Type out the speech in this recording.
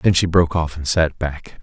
Then she broke off and sat back.